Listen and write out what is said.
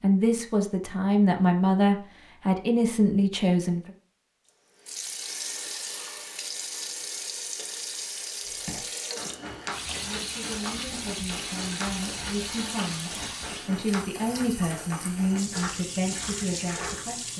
and this was the time that my mother had innocently chosen. And she was the only person to whom I could venture to address the question.